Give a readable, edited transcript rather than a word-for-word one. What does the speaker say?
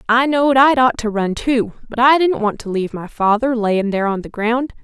I knowed I'd ought to run too, but I didn't want to leave my father layin' there on the ground.